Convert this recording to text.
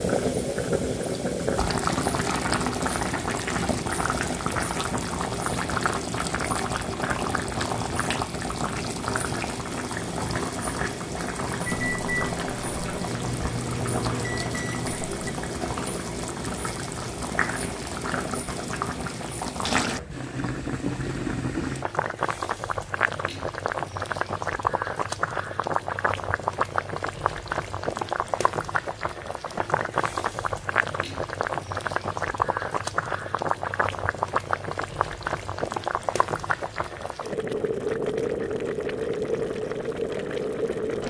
(no speech)